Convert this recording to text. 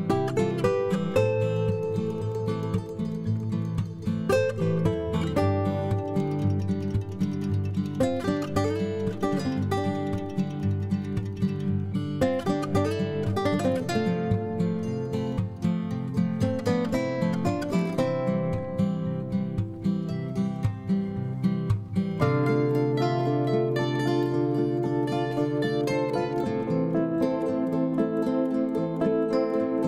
(no speech)